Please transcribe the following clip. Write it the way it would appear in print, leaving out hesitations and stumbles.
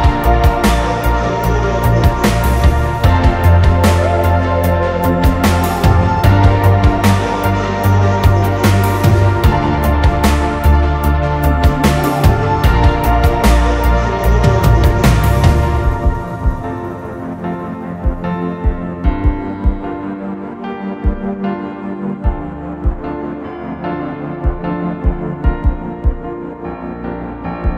(no speech)